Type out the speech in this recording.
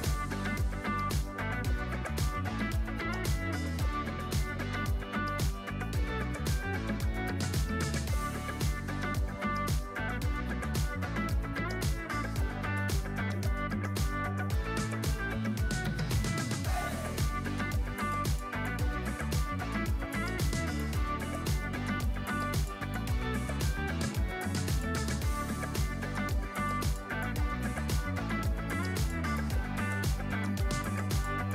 (no speech)